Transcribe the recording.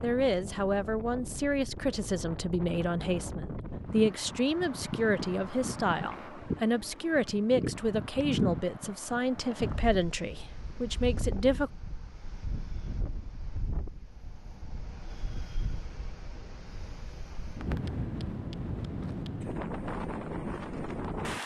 There is, however, one serious criticism to be made on Haseman: the extreme obscurity of his style, an obscurity mixed with occasional bits of scientific pedantry, which makes it difficult.